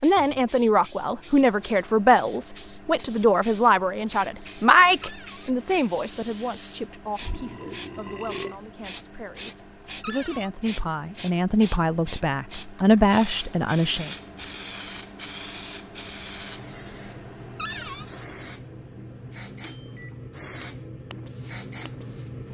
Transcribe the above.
And then Anthony Rockwell, who never cared for bells, went to the door of his library and shouted, "Mike!" in the same voice that had once chipped off pieces of the welkin on the Kansas prairies. He looked at Anthony Pye, and Anthony Pye looked back, unabashed and unashamed.